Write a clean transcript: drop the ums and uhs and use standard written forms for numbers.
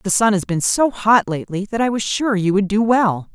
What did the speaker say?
The sun has been so hot lately that I was sure you would do well.